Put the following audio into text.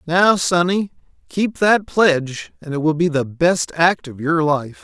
Now, Sonny, keep that pledge, and it will be the best act of your life.